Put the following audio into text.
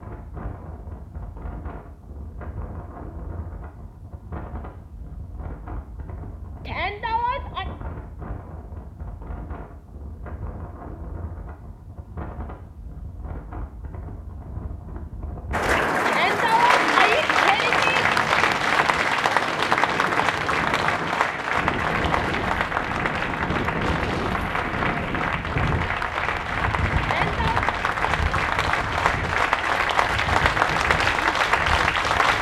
(no speech)